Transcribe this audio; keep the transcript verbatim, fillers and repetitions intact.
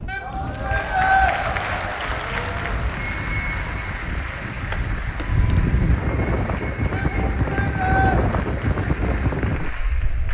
(no speech)